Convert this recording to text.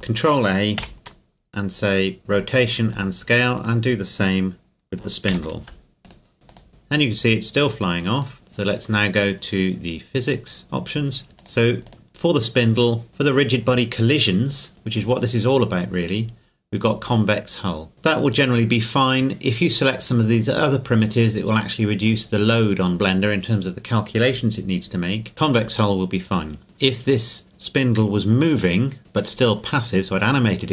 Control A and say rotation and scale, and do the same with the spindle. And you can see it's still flying off. So let's now go to the physics options. So for the spindle, for the rigid body collisions, which is what this is all about really, we've got convex hull. That will generally be fine. If you select some of these other primitives, it will actually reduce the load on Blender in terms of the calculations it needs to make. Convex hull will be fine. If this spindle was moving but still passive, so I'd animated